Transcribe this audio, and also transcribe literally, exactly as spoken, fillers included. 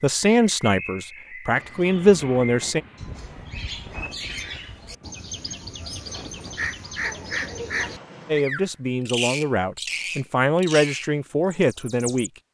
The Sand Snipers, practically invisible in their sand. Of disc beams along the route, and finally registering four hits within a week.